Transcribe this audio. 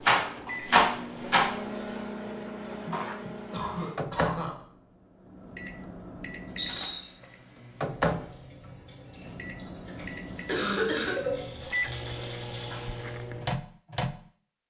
(no speech)